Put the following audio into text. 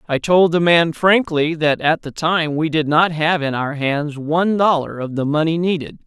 I told the man frankly that at the time we did not have in our hands $1 of the money needed.